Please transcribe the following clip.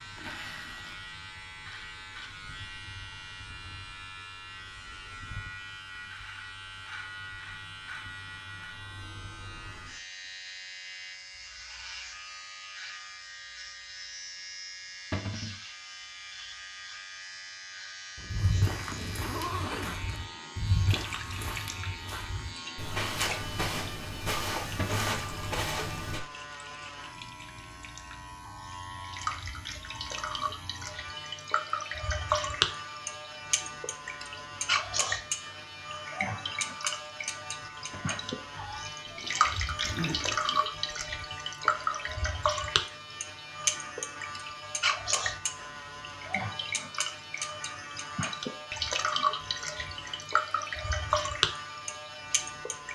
(no speech)